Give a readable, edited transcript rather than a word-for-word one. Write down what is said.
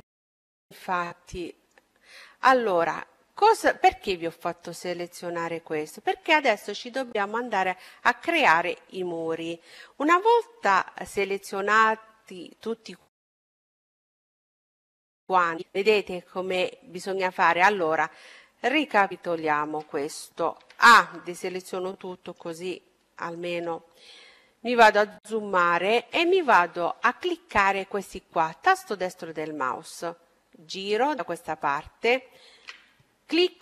Infatti, allora, perché vi ho fatto selezionare questo? Perché adesso ci dobbiamo andare a creare i muri. Una volta selezionati tutti quanti, vedete come bisogna fare? Allora, ricapitoliamo questo. Deseleziono tutto così almeno mi vado a zoomare e mi vado a cliccare questi qua, tasto destro del mouse, giro da questa parte, clicco